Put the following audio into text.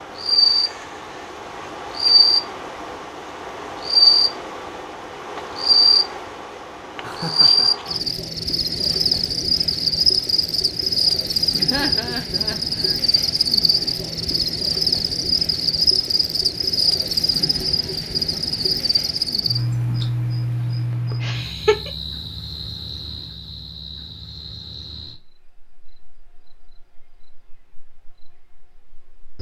(no speech)